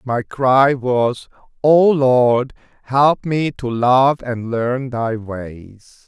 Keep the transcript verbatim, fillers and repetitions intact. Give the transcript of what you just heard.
My cry was, O Lord, help me to love and learn thy ways.